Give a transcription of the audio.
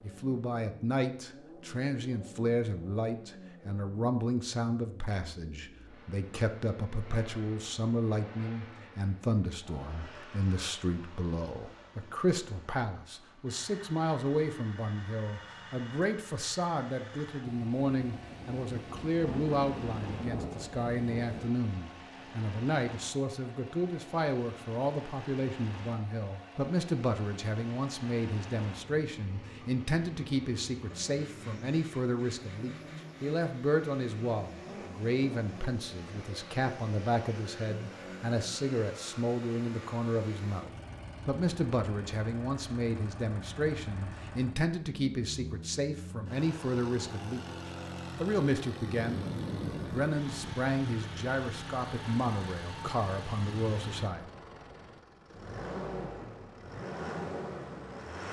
He flew by at night, transient flares of light and a rumbling sound of passage. They kept up a perpetual summer lightning and thunderstorm in the street below. The Crystal Palace was 6 miles away from Bun Hill, a great facade that glittered in the morning and was a clear blue outline against the sky in the afternoon, and of a night a source of gratuitous fireworks for all the population of Bun Hill. But Mr. Butteridge, having once made his demonstration, intended to keep his secret safe from any further risk of leak. He left Bert on his wall, grave and pensive, with his cap on the back of his head and a cigarette smoldering in the corner of his mouth. But Mr. Butteridge, having once made his demonstration, intended to keep his secret safe from any further risk of leakage. The real mischief began when Brennan sprang his gyroscopic monorail car upon the Royal Society.